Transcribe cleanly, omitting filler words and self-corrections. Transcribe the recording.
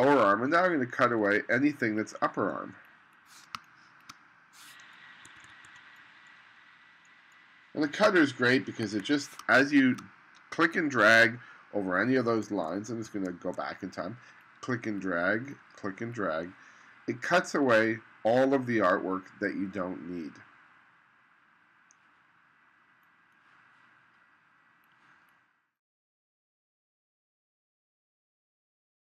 lower arm, and now I'm going to cut away anything that's upper arm. And the cutter is great because it just, as you click and drag over any of those lines, I'm just going to go back in time, click and drag, it cuts away all of the artwork that you don't need.